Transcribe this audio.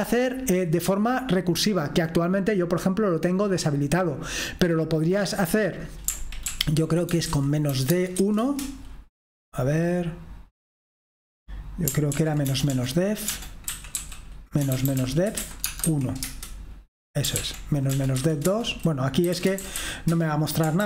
hacer de forma recursiva, que actualmente yo, por ejemplo, lo tengo deshabilitado, pero lo podrías hacer, yo creo que es con menos D1, a ver, yo creo que era menos def 1, eso es, menos def 2, bueno, aquí es que no me va a mostrar nada.